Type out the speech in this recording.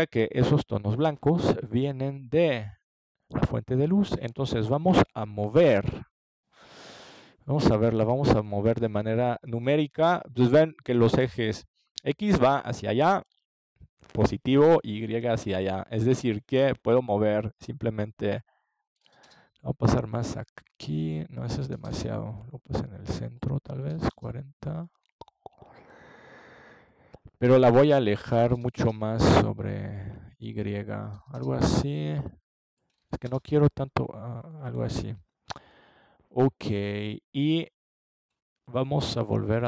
que esos tonos blancos vienen de la fuente de luz. Entonces vamos a mover. Vamos a verla, vamos a mover de manera numérica. Pues ven que los ejes X va hacia allá, positivo, Y hacia allá. Es decir, que puedo mover simplemente. Voy a pasar más aquí. No, eso es demasiado. Lo paso en el centro, tal vez, 40. Pero la voy a alejar mucho más sobre Y. Algo así. Es que no quiero tanto. Algo así. Ok. Y vamos a volver